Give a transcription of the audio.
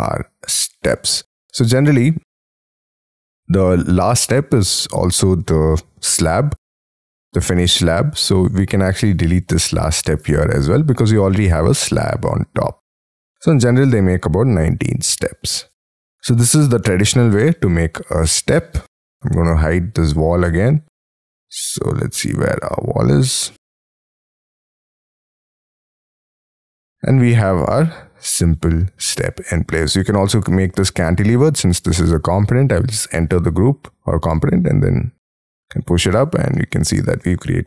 our steps. So generally, the last step is also the slab, the finished slab. So we can actually delete this last step here as well because we already have a slab on top. So in general, they make about 19 steps. So this is the traditional way to make a step. I'm going to hide this wall again. So let's see where our wall is. And we have our simple step in place. You can also make this cantilevered. Since this is a component, I will just enter the group or component and then can push it up, and you can see that we create